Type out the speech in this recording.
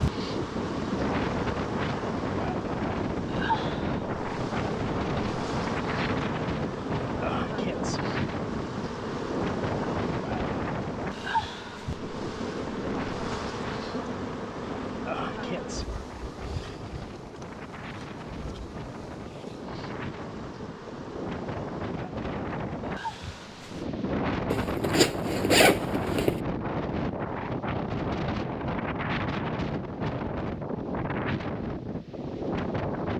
(no speech)